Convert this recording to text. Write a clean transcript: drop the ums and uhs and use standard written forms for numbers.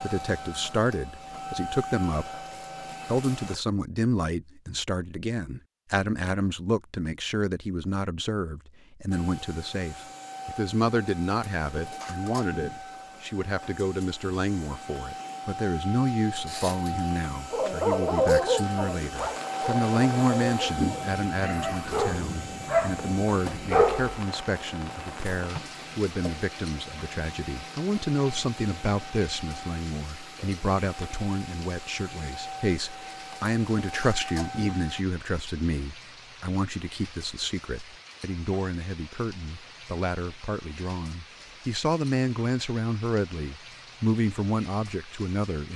The detective started as he took them up, held them to the somewhat dim light, and started again. Adam Adams looked to make sure that he was not observed, and then went to the safe. If his mother did not have it and wanted it, she would have to go to Mr. Langmore for it. But there is no use of following him now, for he will be back sooner or later. From the Langmore mansion, Adam Adams went to town, and at the morgue made a careful inspection of the pair who had been the victims of the tragedy. "I want to know something about this, Miss Langmore," and he brought out the torn and wet shirtwaist case. "I am going to trust you even as you have trusted me. I want you to keep this a secret." Heading door in the heavy curtain, the latter partly drawn, he saw the man glance around hurriedly, moving from one object to another